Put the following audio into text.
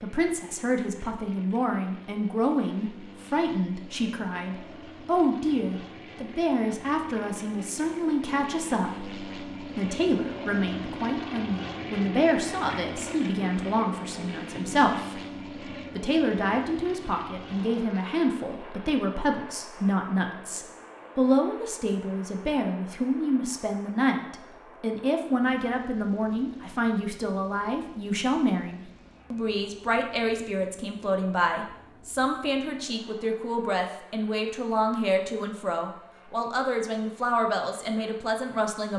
The princess heard his puffing and roaring, and growing frightened, she cried, "Oh dear, the bear is after us and will certainly catch us up." The tailor remained quite unmoved. When the bear saw this, he began to long for some nuts himself. The tailor dived into his pocket and gave him a handful, but they were pebbles, not nuts. "Below in the stable is a bear with whom you must spend the night, and if, when I get up in the morning, I find you still alive, you shall marry me." A breeze, bright, airy spirits came floating by. Some fanned her cheek with their cool breath and waved her long hair to and fro, while others rang the flower bells and made a pleasant rustling